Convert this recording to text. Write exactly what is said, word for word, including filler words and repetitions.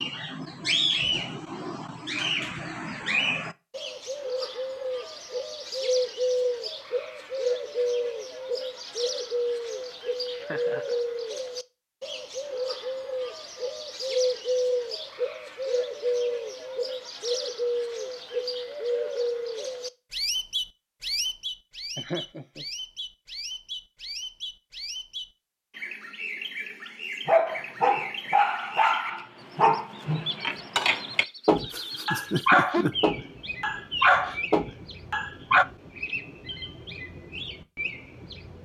(no speech)